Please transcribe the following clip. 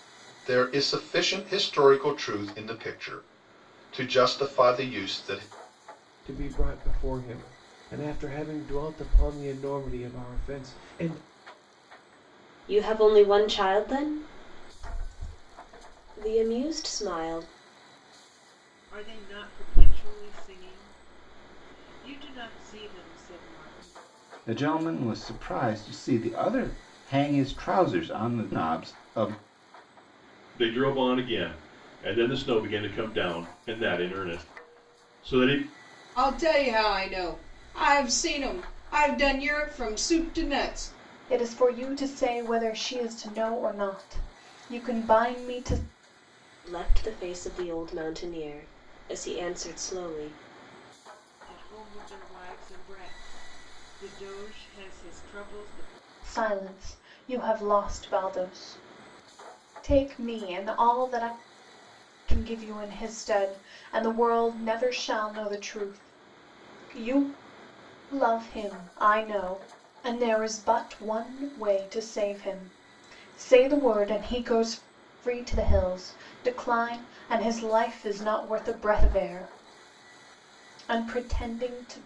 There is sufficient historical truth in the picture to justify the use that to be brought before him, and after having dwelt upon the enormity of our offense, and you have only one child, then? The amused smiled. Are they not perpetually singing? You do not see them, said Martin. The gentleman was surprised to see the other hang his trousers on the knobs of... They drove on again, and then the snow began to come down, and that in earnest. So that he... I'll tell you how I know. I've seen 'em. I've done Europe from soup to nuts. It is for you to say whether she is to know or not. You can bind me to... Left the face of the old mountaineer, as he answered slowly. At home with their wives and brats. The Doge has his troubles... Silence. You have lost Baldos. Take me and all that I can give you in his stead, and the world never shall know the truth. You love him, I know, and there is but one way to save him. Say the word, and he goes free to the hills. Decline, and his life is not worth a breath of air. And pretending to